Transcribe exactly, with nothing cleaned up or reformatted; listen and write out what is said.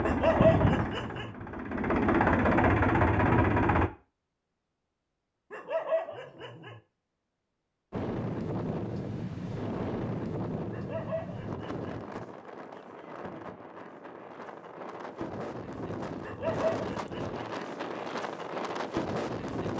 (no speech)